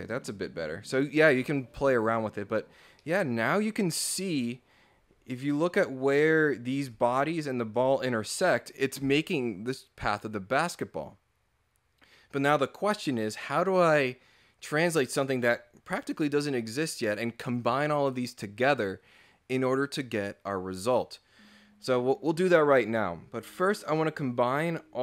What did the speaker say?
That's a bit better. So yeah, you can play around with it, but yeah, now you can see, if you look at where these bodies and the ball intersect, it's making this path of the basketball. But now the question is, how do I translate something that practically doesn't exist yet and combine all of these together in order to get our result? So we'll do that right now. But first, I want to combine